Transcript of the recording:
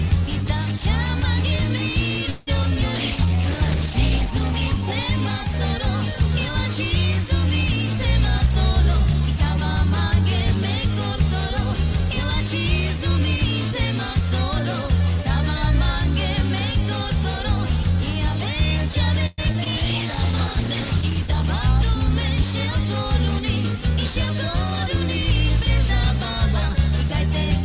(no speech)